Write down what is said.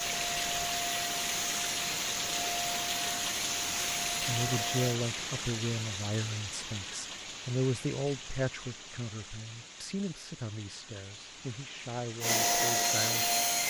And they would drill like upper rim of iron sphinx. And there was the old patchwork counterpane. I've seen him sit on these stairs, and he's shy away towards silence.